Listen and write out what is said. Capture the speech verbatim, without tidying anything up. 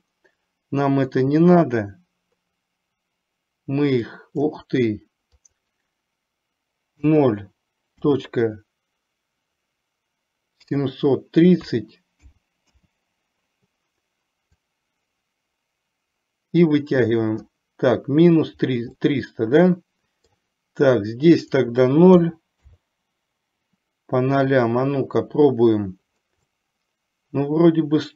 Нам это не надо. Мы их, ух ты, ноль точка семьсот тридцать и вытягиваем. Так, минус триста, да? Так, здесь тогда ноль по нолям. А ну-ка, пробуем. Ну, вроде бы